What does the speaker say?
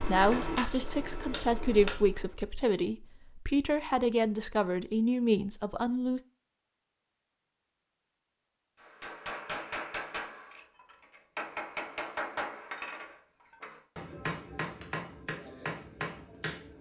Now, after 6 consecutive weeks of captivity, Peter had again discovered a new means of unloosing.